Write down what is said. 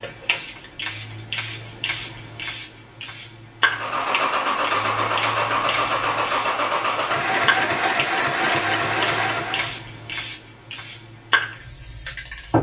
(no speech)